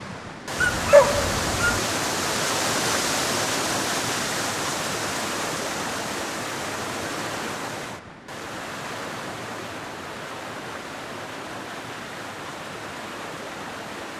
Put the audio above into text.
(no speech)